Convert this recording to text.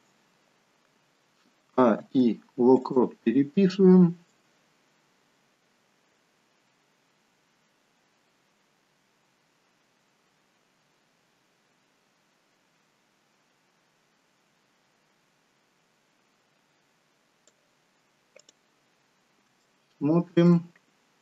А и локрот переписываем. Смотрим.